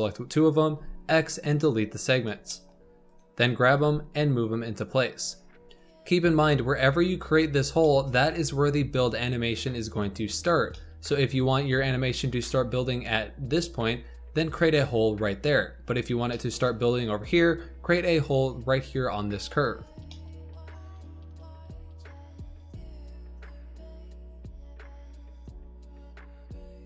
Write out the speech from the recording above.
Select 2 of them, X and delete the segments. Then grab them and move them into place. Keep in mind, wherever you create this hole, that is where the build animation is going to start. So if you want your animation to start building at this point, then create a hole right there. But if you want it to start building over here, create a hole right here on this curve.